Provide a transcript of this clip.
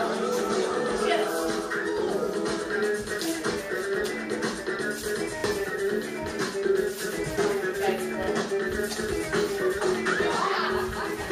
(no speech)